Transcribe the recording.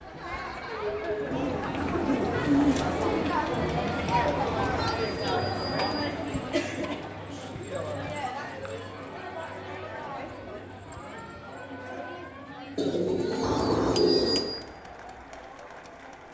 (no speech)